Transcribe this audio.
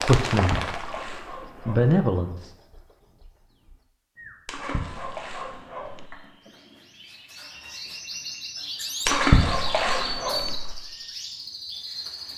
Footman. Benevolence.